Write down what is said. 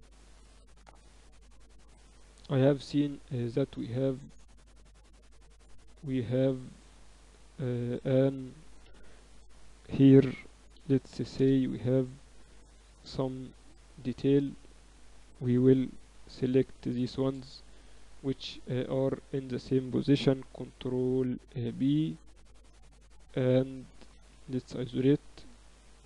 I have seen that we have here, let's say we have some detail. We will select these ones which are in the same position, Control B, and let's isolate.